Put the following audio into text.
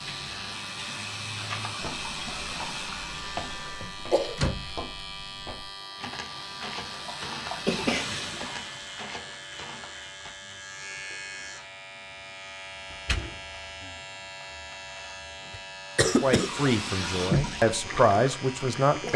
Quite free from joy. I have surprise, which was not